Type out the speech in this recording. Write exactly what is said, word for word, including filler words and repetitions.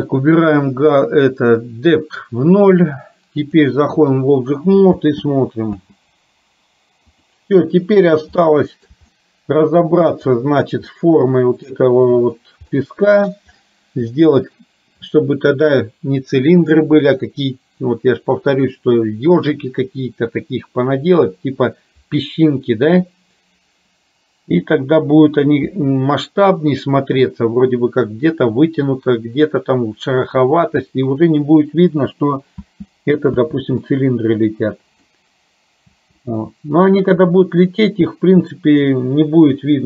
Так, убираем это depth в ноль. Теперь заходим в Object Mode и смотрим. Все, теперь осталось разобраться, значит, с формой вот этого вот песка. Сделать, чтобы тогда не цилиндры были, а какие-то, вот я же повторюсь, что ежики какие-то таких понаделать, типа песчинки, да? И тогда будут они масштабнее смотреться, вроде бы как где-то вытянуто, где-то там шероховатость, и уже не будет видно, что это, допустим, цилиндры летят. Вот. Но они когда будут лететь, их в принципе не будет видно.